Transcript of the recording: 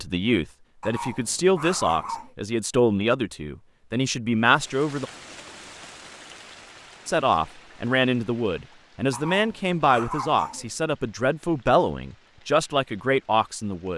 to the youth that if he could steal this ox, as he had stolen the other two, then he should be master over the... Set off, and ran into the wood, and as the man came by with his ox, he set up a dreadful bellowing, just like a great ox in the wood.